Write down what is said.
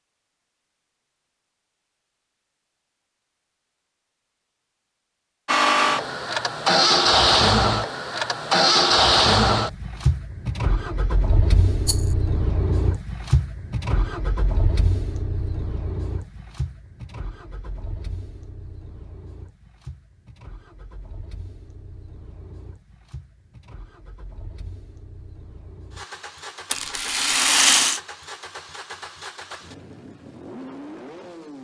(no speech)